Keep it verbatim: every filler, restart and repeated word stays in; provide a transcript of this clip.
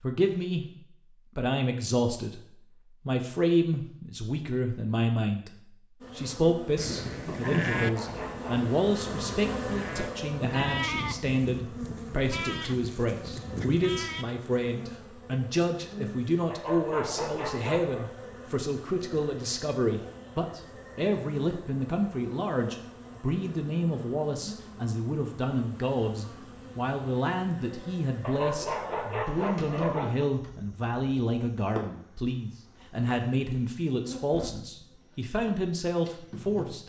Forgive me, but I am exhausted. My frame is weaker than my mind." She spoke this at intervals, and Wallace, respectfully touching the hand she extended, pressed it to his breast. "Read it, my friend, and judge if we do not owe ourselves to Heaven for so critical a discovery." But every lip in the country at large breathed the name of Wallace as they would have done of gods, while the land that he had blessed bloomed on every hill and valley like a garden, pleased, and had made him feel its falseness. He found himself forced